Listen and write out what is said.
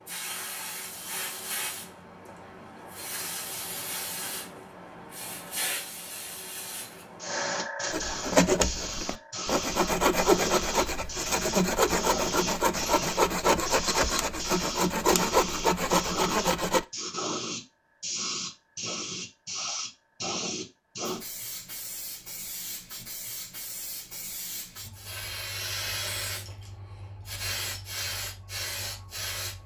(no speech)